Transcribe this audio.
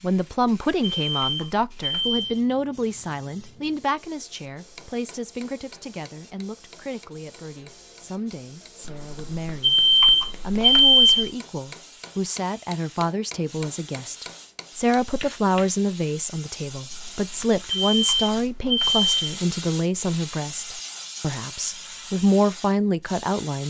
When the plum pudding came on, the doctor, who had been notably silent, leaned back in his chair, placed his fingertips together, and looked critically at Bertie. Some day Sara would marry a man who was her equal, who sat at her father's table as a guest. Sara put the flowers in the vase on the table, but slipped one starry pink cluster into the lace on her breast. Perhaps, with more finely cut outline